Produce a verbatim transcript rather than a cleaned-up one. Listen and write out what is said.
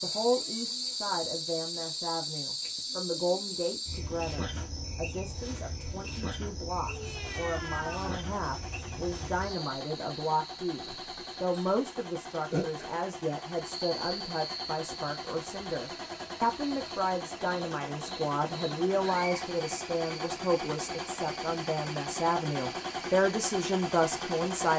The whole east side of Van Ness Avenue, from the Golden Gate to Greenwich, a distance of twenty-two blocks, or a mile and a half, was dynamited a block deep, though most of the structures as yet had stood untouched by spark or cinder. Captain McBride's dynamiting squad had realized that a stand was hopeless except on Van Ness Avenue. Their decision thus coincided